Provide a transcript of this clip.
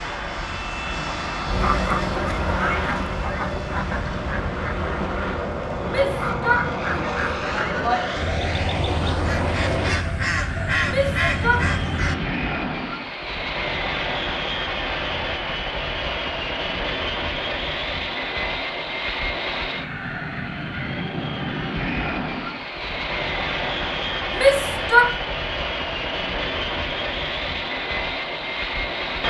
(no speech)